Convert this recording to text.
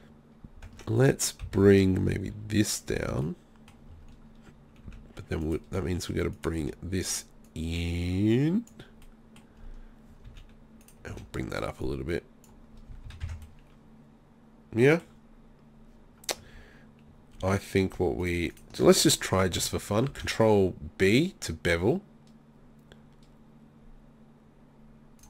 Let's bring maybe this down. But then that means we've got to bring this in. And we'll bring that up a little bit. Yeah. I think so let's just try just for fun. Control B to bevel.